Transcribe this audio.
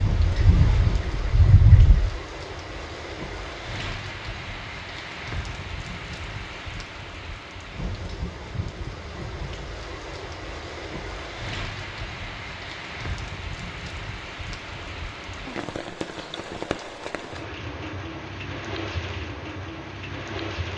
(no speech)